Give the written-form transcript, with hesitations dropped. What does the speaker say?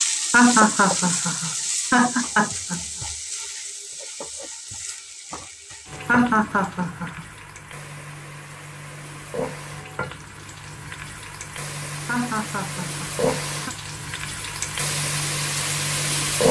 (no speech)